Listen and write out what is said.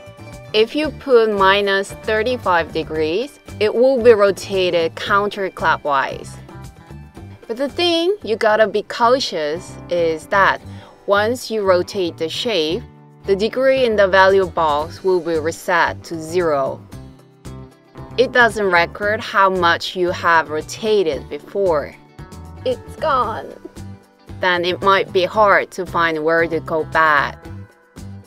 If you put minus 35 degrees, it will be rotated counterclockwise. But the thing you gotta be cautious is that once you rotate the shape, the degree in the value box will be reset to 0. It doesn't record how much you have rotated before. It's gone. Then it might be hard to find where to go back.